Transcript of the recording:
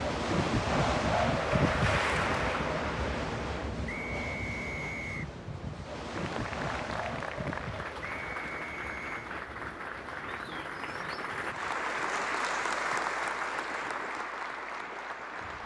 (no speech)